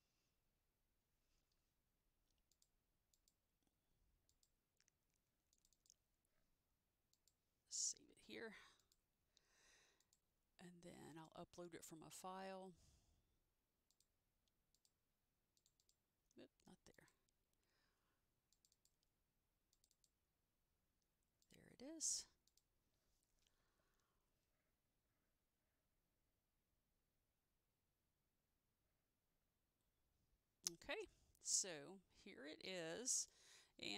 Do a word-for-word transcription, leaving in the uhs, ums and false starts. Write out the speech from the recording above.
Save it here. And then I'll upload it from a file. Oop, not there. There it is. Okay, so here it is. And